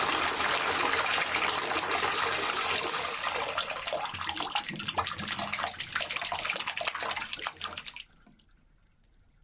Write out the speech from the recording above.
(no speech)